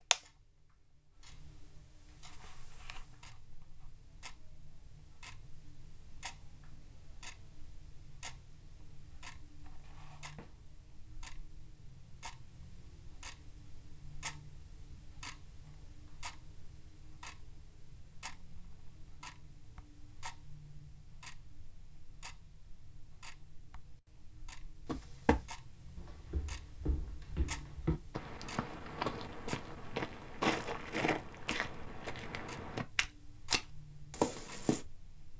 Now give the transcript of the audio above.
(no speech)